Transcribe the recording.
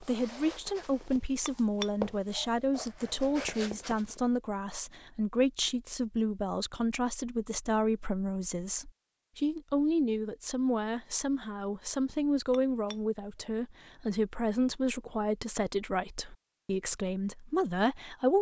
They had reached an open piece of moorland where the shadows of the tall trees danced on the grass and great sheets of bluebells contrasted with the starry primroses. She only knew that somewhere, somehow, something was going wrong without her, and her presence was required to set it right. She exclaimed, "Mother, I won't